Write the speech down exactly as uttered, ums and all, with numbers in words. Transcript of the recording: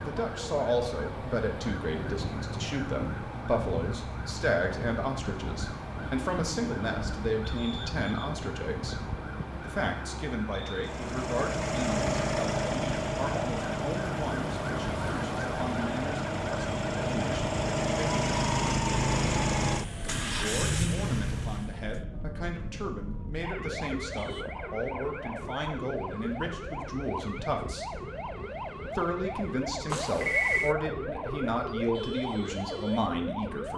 The Dutch saw also, but at too great a distance to shoot them, buffaloes, stags, and ostriches, and from a single nest they obtained ten ostrich eggs. The facts given by Drake with regard to the Indians are almost the only ones which touches on the manners and customs of the nation. Or is an ornament upon the head, a kind of turban made of the same stuff, all worked in fine gold and enriched with jewels and tufts. Thoroughly convinced himself, or did he not yield to the illusions of a mind eager for